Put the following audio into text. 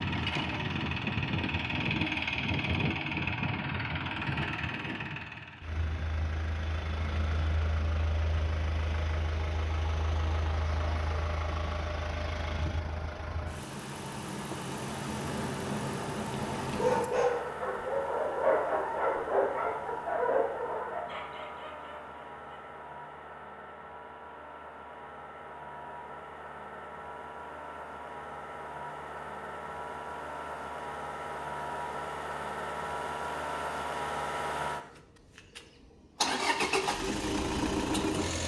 (no speech)